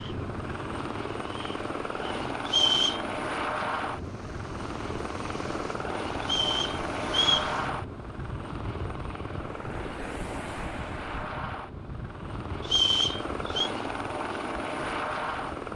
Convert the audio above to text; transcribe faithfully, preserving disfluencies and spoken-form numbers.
(no speech)